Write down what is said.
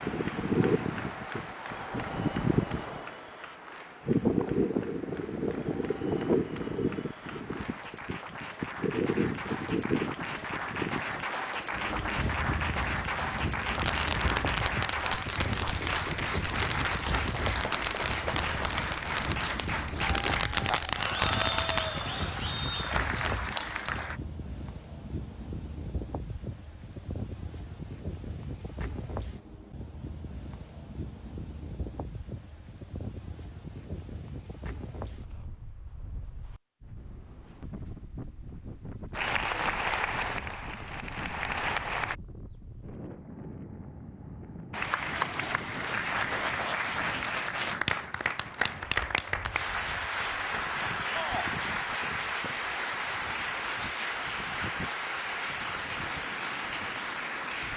(no speech)